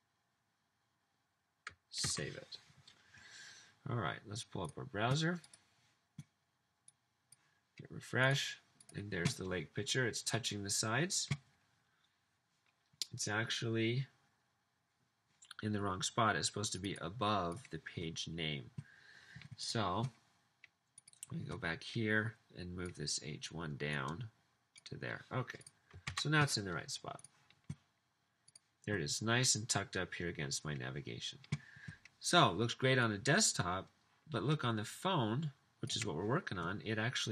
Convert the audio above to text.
Save it. All right, let's pull up our browser. Hit refresh, and there's the lake picture. It's touching the sides. It's actually in the wrong spot. It's supposed to be above the page name. So we go back here and move this H1 down to there. Okay, so now it's in the right spot. There it is, nice and tucked up here against my navigation. So it looks great on a desktop, but look on the phone, which is what we're working on, it actually